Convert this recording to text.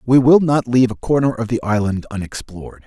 We will not leave a corner of the island unexplored.